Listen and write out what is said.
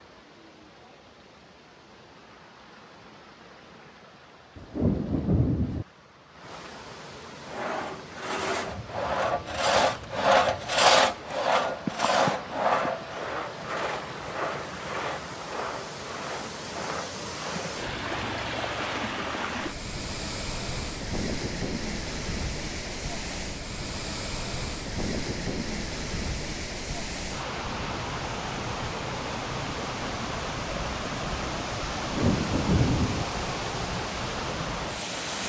(no speech)